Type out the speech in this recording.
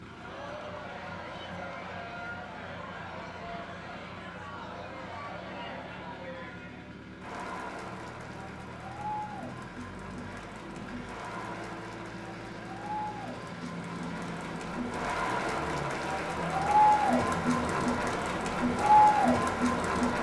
(no speech)